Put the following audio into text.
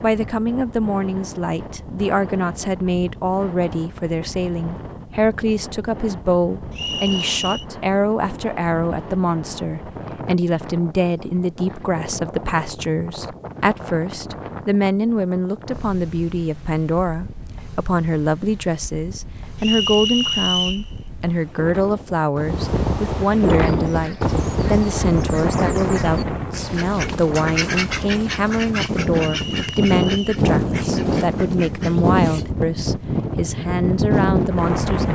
By the coming of the morning's light the Argonauts had made all ready for their sailing. Heracles took up his bow, and he shot arrow after arrow at the monster, and he left him dead in the deep grass of the pastures. At first the men and women looked upon the beauty of Pandora, upon her lovely dresses, and her golden crown, and her girdle of flowers, with wonder and delight. Then the centaurs that were without smelt the wine and came hammering at the door, demanding the draughts that would make them wild. His hands around the monster's